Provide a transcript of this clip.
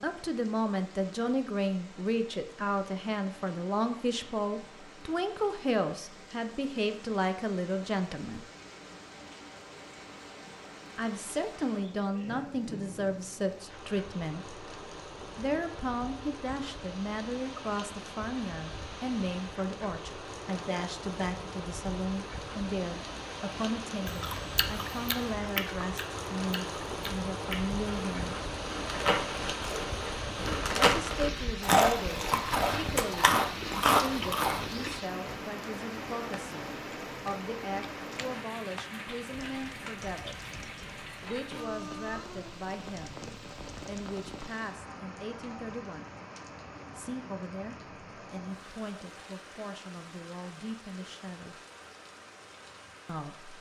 Up to the moment that Johnny Green reached out a hand for the long fishpole, Twinkleheels had behaved like a little gentleman. "I've certainly done nothing to deserve such treatment." Thereupon he dashed madly across the farmyard and made for the orchard. I dashed back to the saloon, and there, upon a table, I found a letter addressed to me in a familiar hand. As the statement is loaded, particularly distinguished himself by his advocacy of the act to abolish imprisonment for debtors, which was drafted by him, and which passed in 1831. "See over there?" and he pointed to a portion of the wall deep in the shadow. "Oh,